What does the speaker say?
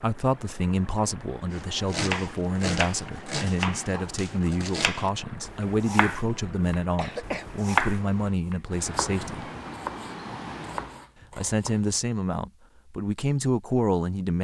I thought the thing impossible under the shelter of a foreign ambassador, and instead of taking the usual precautions, I waited the approach of the men-at-arms, only putting my money in a place of safety. I sent him the same amount, but we came to a quarrel and he demanded